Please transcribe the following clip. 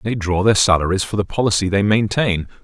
They draw their salaries for the policy they maintain,